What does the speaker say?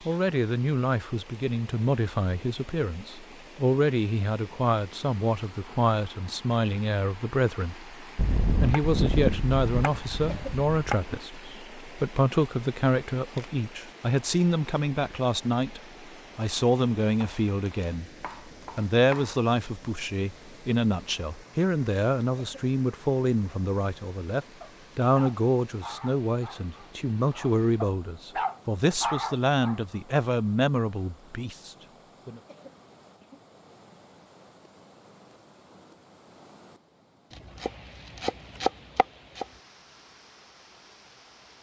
Already the new life was beginning to modify his appearance. Already he had acquired somewhat of the quiet and smiling air of the brethren, and he was as yet neither an officer nor a Trappist, but partook of the character of each. I had seen them coming back last night, I saw them going afield again, and there was the life of Boucher in a nutshell. Here and there another stream would fall in from the right or the left, down a gorge of snow-white and tumultuary boulders, for this was the land of the ever-memorable beast.